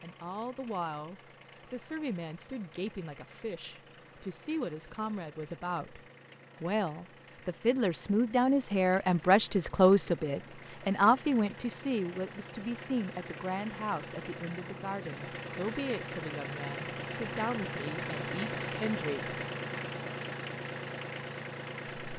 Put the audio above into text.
and all the while the surveyman stood gaping like a fish to see what his comrade was about. Well, the fiddler smoothed down his hair and brushed his clothes a bit, and off he went to see what was to be seen at the grand house at the end of the garden. "So be it," said the young man. "Sit down with me and eat and drink."